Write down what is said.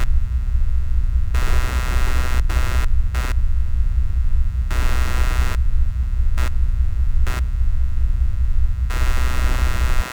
(no speech)